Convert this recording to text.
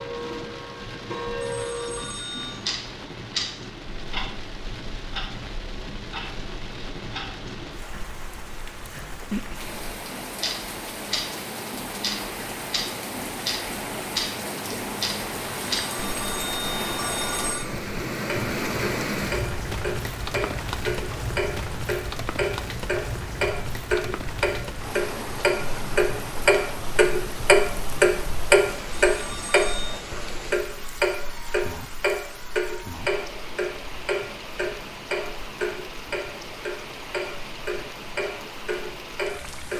(no speech)